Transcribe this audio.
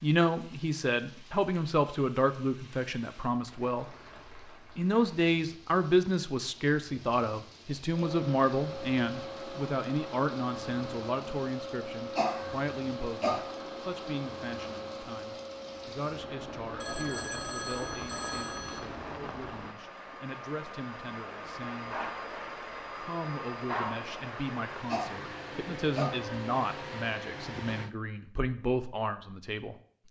"You know," he said, helping himself to a dark blue confection that promised well, "in those days our business was scarcely thought of. His tomb was of marble, and, without any art nonsense or laudatory inscription, quietly imposing, such being the fashion of his time. The goddess Ishtar appeared as the veiled aide de camp beside the poor Gilgamesh and addressed him tenderly, saying, 'Come, O Gilgamesh, and be my consort.'" "Hypnotism is not magic," said the man in green, putting both arms on the table.